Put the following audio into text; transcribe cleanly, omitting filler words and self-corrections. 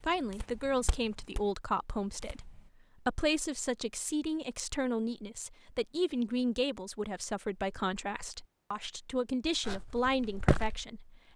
Finally, the girls came to the old Kopp homestead, a place of such exceeding external neatness that even Green Gables would have suffered by contrast, washed to a condition of blinding perfection,